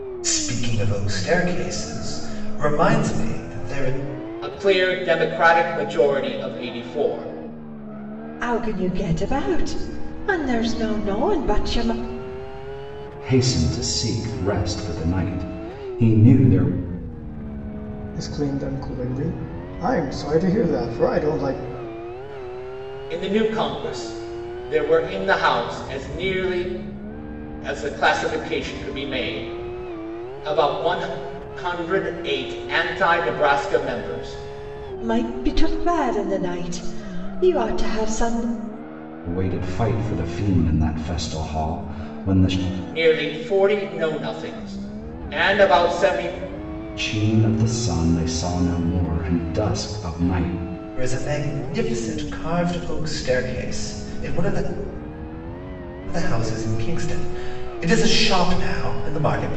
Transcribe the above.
Speaking of oak staircases, reminds me that there is a clear Democratic majority of 84. How can you get about? And there's no knowing but you hastened to seek rest for the night. He knew there exclaimed Uncle Wiggily. I'm sorry to hear that, for I don't like... In the new Congress, there were in the House, as nearly as the classification could be made, about 108 anti-Nebraska members. Might be took bad in the night. You ought to have some... Waited fight for the fiend in that festal hall, when the... Nearly 40 know-nothings, and about 70... Sheen of the sun they saw no more, and dusk of night. There is a magnificent carved oak staircase in one of the houses in Kingston. It is a shop now in the market.